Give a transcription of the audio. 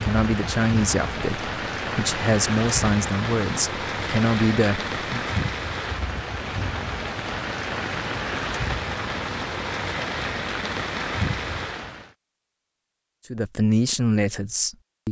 cannot be the Chinese alphabet, which has more signs than words. Cannot be the to the Phoenician letters.